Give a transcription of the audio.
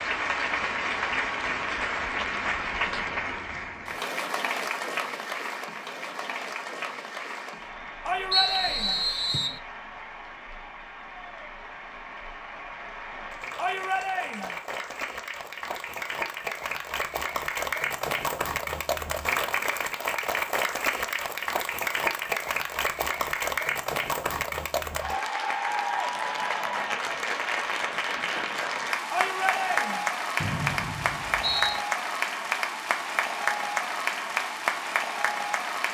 Are you ready? Are you ready?